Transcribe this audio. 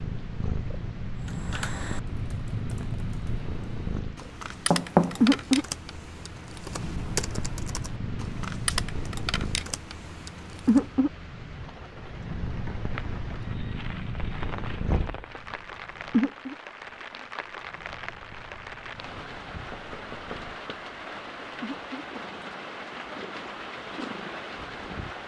(no speech)